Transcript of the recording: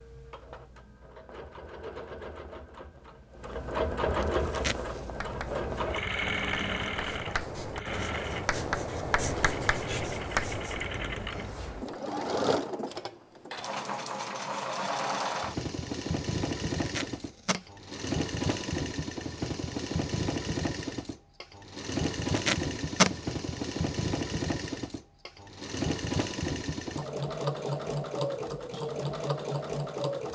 (no speech)